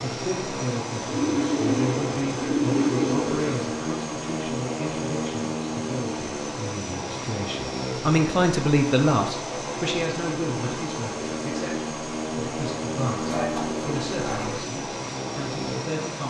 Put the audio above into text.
I'm inclined to believe the last, for she has no will but his will, except for the physical path. In a certain instance, counting to 35